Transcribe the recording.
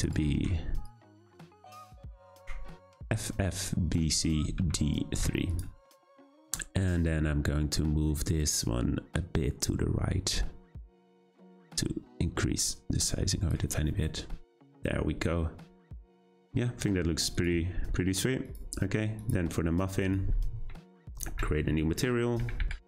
to be FFBCD3. And then I'm going to move this one a bit to the right to increase the sizing of it a tiny bit. There we go. Yeah, I think that looks pretty sweet. Okay, then for the muffin, create a new material,